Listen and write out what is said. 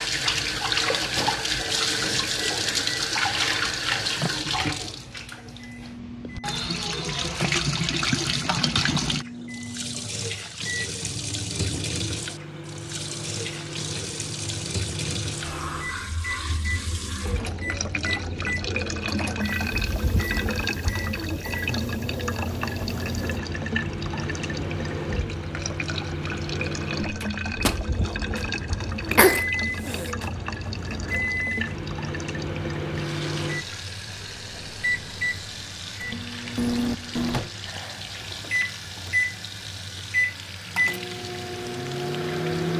(no speech)